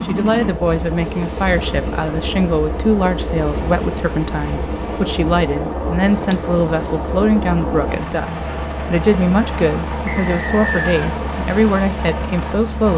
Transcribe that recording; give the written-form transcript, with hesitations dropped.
She delighted the boys by making a fire ship out of the shingle with 2 large sails wet with turpentine, which she lighted, and then sent the little vessel floating down the brook at dusk. But it did me much good, because I was sore for days, and every word I said came so slowly